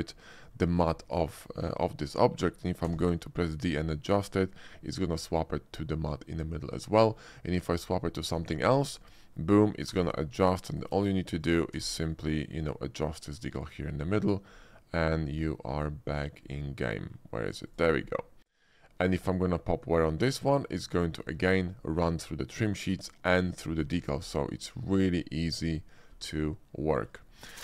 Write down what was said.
the matte of this object. And if I'm going to press D and adjust it, it's going to swap it to the matte in the middle as well. And if I swap it to something else, boom, it's going to adjust. And all you need to do is simply, you know, adjust this decal here in the middle, and you are back in game. Where is it? There we go. And if I'm going to pop wear on this one, it's going to again run through the trim sheets and through the decal. So it's really easy to work.